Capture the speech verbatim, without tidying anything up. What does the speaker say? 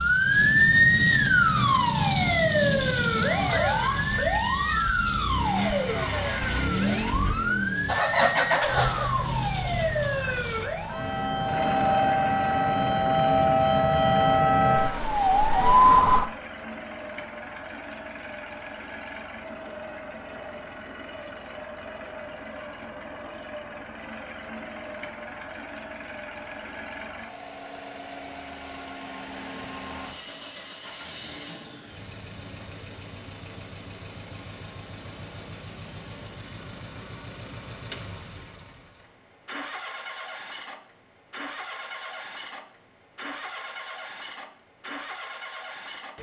(no speech)